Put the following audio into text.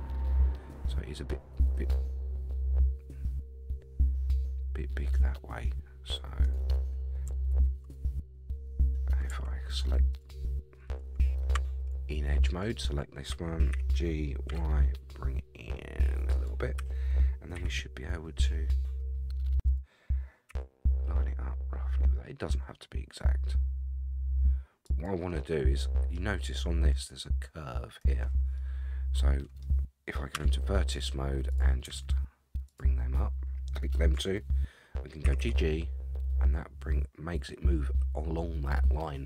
So it is a bit big that way. So if I select in edge mode, select this one, G, Y, bring it in a little bit, and then we should be able to line it up roughly with that. It doesn't have to be exact. But what I want to do is, you notice on this there's a curve here. So if I go into vertex mode and just bring them up, click them two, we can go GG, and that makes it move along that line.